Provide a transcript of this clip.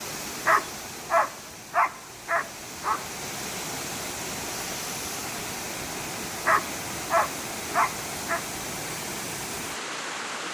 (no speech)